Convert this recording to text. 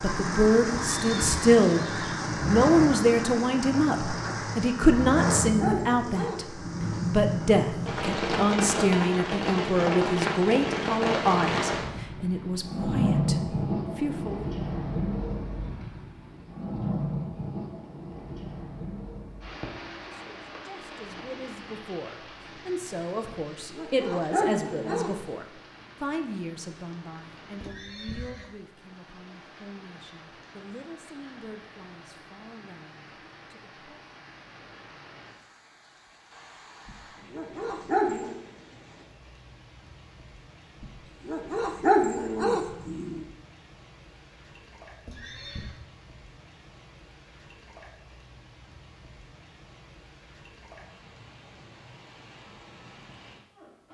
But the bird stood still. No one was there to wind him up, and he could not sing without that. But Death kept on staring at the Emperor with his great hollow eyes, and it was quiet, fearful. Just as good as before. And so, of course, it was as good as before. 5 years had gone by, and a real grief came upon the whole nation. The little singing bird flies far around